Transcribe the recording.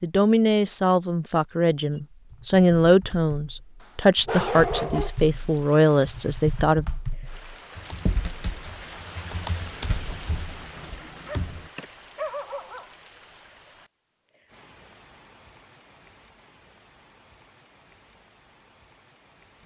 The Domine Salvum Fac Regem, sung in low tones, touched the hearts of these faithful royalists as they thought of